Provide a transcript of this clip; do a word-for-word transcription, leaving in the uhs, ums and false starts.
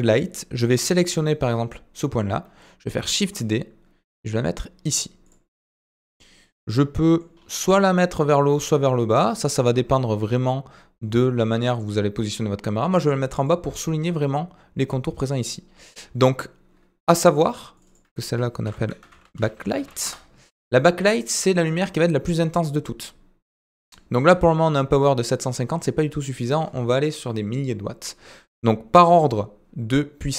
light, je vais sélectionner par exemple ce point-là, je vais faire Shift D, je vais la mettre ici. Je peux soit la mettre vers le haut, soit vers le bas, ça, ça va dépendre vraiment de la manière où vous allez positionner votre caméra. Moi, je vais la mettre en bas pour souligner vraiment les contours présents ici. Donc, à savoir que c'est là qu'on appelle backlight. La backlight, c'est la lumière qui va être la plus intense de toutes. Donc là, pour le moment, on a un power de sept cent cinquante, c'est pas du tout suffisant, on va aller sur des milliers de watts. Donc, par ordre de puissance,